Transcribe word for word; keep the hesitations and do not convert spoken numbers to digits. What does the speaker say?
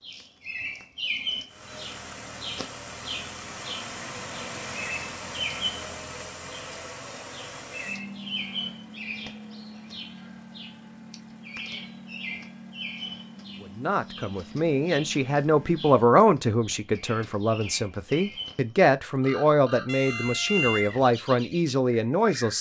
Not come with me, and she had no people of her own to whom she could turn for love and sympathy, could get from the oil that made the machinery of life run easily and noiselessly